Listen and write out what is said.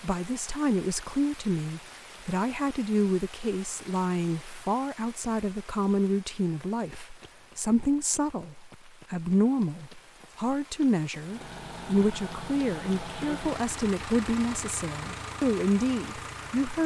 By this time it was clear to me that I had to do with a case lying far outside of the common routine of life, something subtle, abnormal, hard to measure, in which a clear and careful estimate would be necessary. True, indeed, you heard